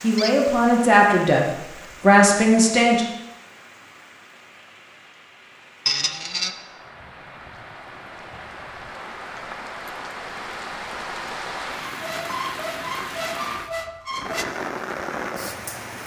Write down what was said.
He lay upon it after death, grasping the stanchion.